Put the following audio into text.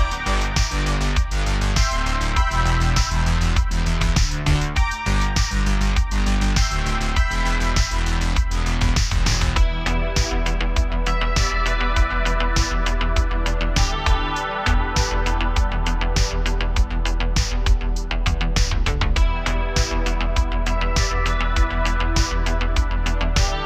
(no speech)